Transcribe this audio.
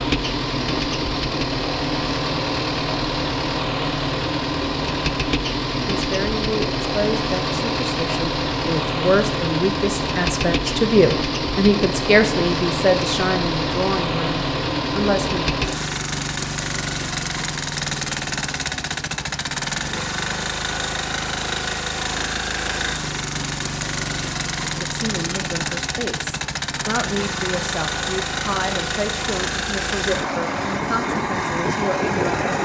He sparingly exposed that superstition in its worst and weakest aspects to view, and he could scarcely be said to shine in a drawing-room unless he had seen Midwinter's face. Do not read for yourself. You hide and take truant with Mr. Whitford, and the consequences you are ignorant of.